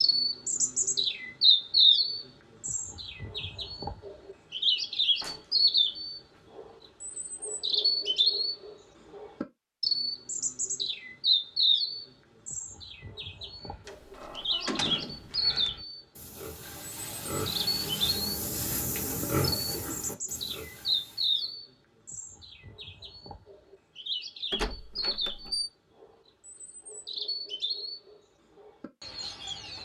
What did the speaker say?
(no speech)